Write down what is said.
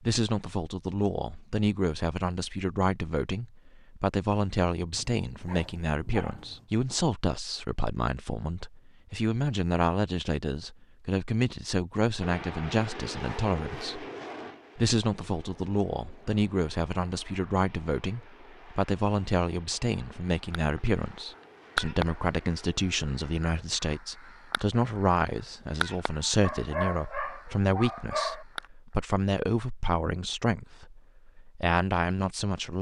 This is not the fault of the law. The Negroes have an undisputed right to voting, but they voluntarily abstain from making their appearance. "You insult us," replied my informant, "if you imagine that our legislators could have committed so gross an act of injustice and intolerance. This is not the fault of the law. The Negroes have an undisputed right to voting, but they voluntarily abstain from making their appearance. The democratic institutions of the United States does not arise, as is often asserted in Europe, from their weakness, but from their overpowering strength, and I am not so much